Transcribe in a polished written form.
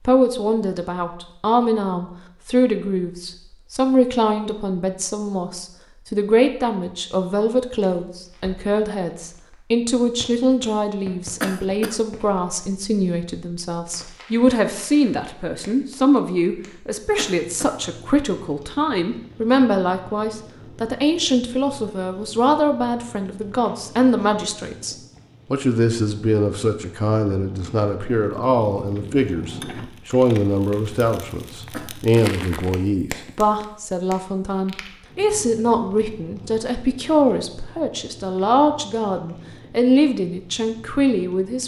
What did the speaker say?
Poets wandered about, arm in arm, through the grooves. Some reclined upon beds of moss, to the great damage of velvet clothes and curled heads, into which little dried leaves and blades of grass insinuated themselves. You would have seen that person, some of you, especially at such a critical time. Remember, likewise, that the ancient philosopher was rather a bad friend of the gods and the magistrates. Much of this has been of such a kind that it does not appear at all in the figures, showing the number of establishments and of employees. Bah, said La Fontaine, is it not written that Epicurus purchased a large garden and lived in it tranquilly with his